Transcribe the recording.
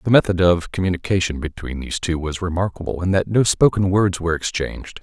The method of communication between these two was remarkable in that no spoken words were exchanged.